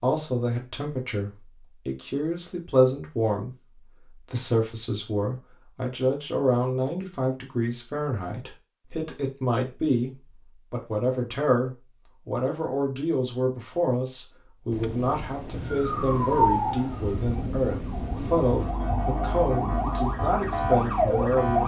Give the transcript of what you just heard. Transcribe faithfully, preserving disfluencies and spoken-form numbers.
Also the temperature, a curiously pleasant warmth. The surfaces were, I judged, around ninety-five degrees Fahrenheit. Hit it might be, but whatever terror, whatever ordeals were before us, we would not have to face them buried deep within earth. Funnel, the cone, did not expand from where we